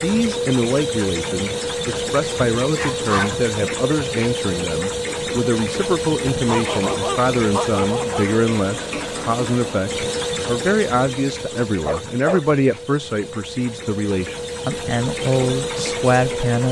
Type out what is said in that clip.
These and the like relations, expressed by relative terms that have others answering them, with a reciprocal intimation of father and son, bigger and less, cause and effect, are very obvious to everyone, and everybody at first sight perceives the relation. An old square piano